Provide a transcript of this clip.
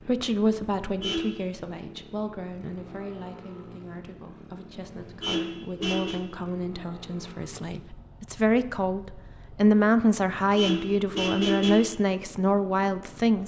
Richard was about 23 years of age, well grown, and a very likely looking article, of a chestnut colour, with more than common intelligence for a slave. It's very cold, and the mountains are high and beautiful, and there are no snakes nor wild things.